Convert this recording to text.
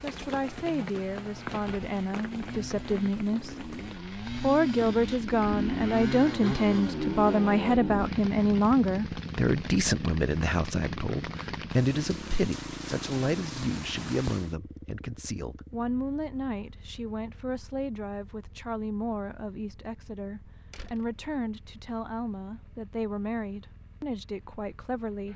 "Just what I say, dear," responded Enna with deceptive neatness. "Poor Gilbert is gone, and I don't intend to bother my head about him any longer." "There are decent women in the house, I am told, and it is a pity such a light as you should be among them, and concealed." One moonlit night she went for a sleigh drive with Charlie Moore of East Exeter, and returned to tell Alma that they were married. She managed it quite cleverly,